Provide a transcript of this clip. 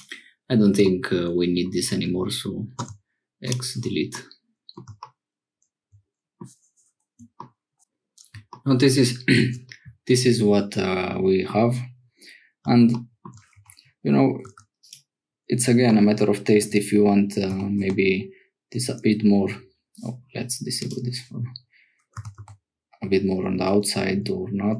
I don't think we need this anymore, so X delete. Now this is what we have, and you know, it's again a matter of taste. If you want maybe this a bit more, let's disable this for a bit more on the outside or not.